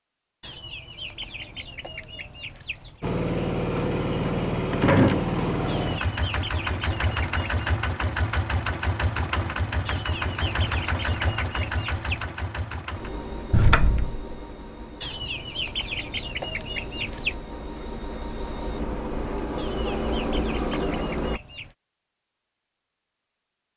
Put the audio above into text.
(no speech)